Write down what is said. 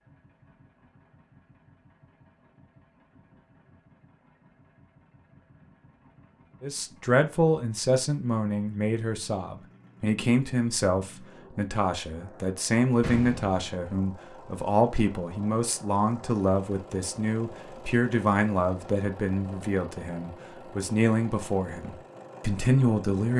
This dreadful, incessant moaning made her sob, and he came to himself. Natasha, that same living Natasha, whom of all people he most longed to love with this new, pure divine love that had been revealed to him, was kneeling before him. Continual delirium